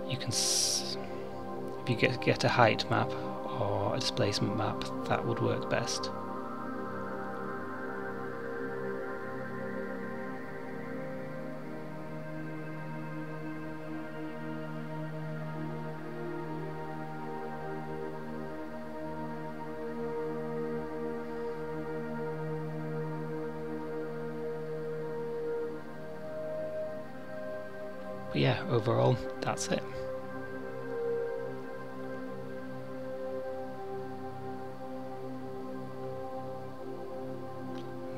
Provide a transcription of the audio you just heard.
you can, if you get a height map or a displacement map, that would work best. But yeah, overall, that's it.